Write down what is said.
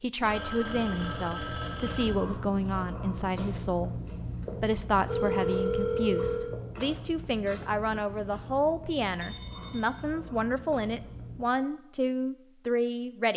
He tried to examine himself to see what was going on inside his soul, but his thoughts were heavy and confused. These 2 fingers, I run over the whole piano. Nothing's wonderful in it. 1, 2, 3, ready.